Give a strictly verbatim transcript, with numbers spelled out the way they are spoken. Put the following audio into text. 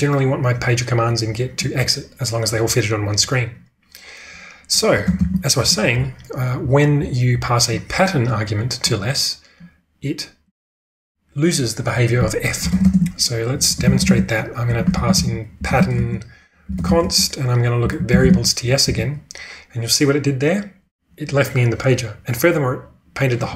generally want my pager commands in Git to exit as long as they all fit it on one screen. So, as I was saying, uh, when you pass a pattern argument to less, it loses the behavior of f. So let's demonstrate that. I'm going to pass in pattern const, and I'm going to look at variables ts again, and you'll see what it did there. It left me in the pager, and furthermore, it painted the